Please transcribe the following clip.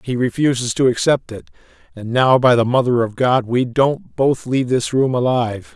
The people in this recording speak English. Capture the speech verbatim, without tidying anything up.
He refuses to accept it. And now, by the Mother of God, we don't both leave this room alive.